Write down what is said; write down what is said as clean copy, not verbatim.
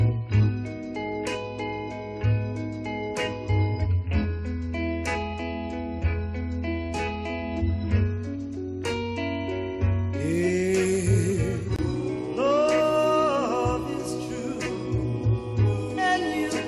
(no speech)